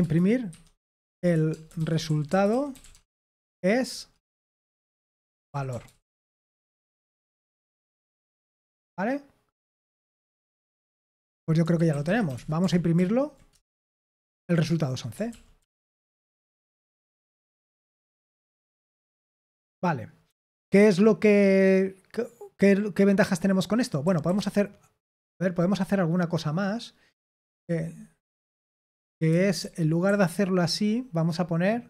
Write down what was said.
imprimir. El resultado es valor. ¿Vale? Pues yo creo que ya lo tenemos. Vamos a imprimirlo. El resultado es 11. Vale. ¿Qué es lo que... ¿Qué ventajas tenemos con esto? Bueno, podemos hacer... A ver, podemos hacer alguna cosa más. Que es, en lugar de hacerlo así, vamos a poner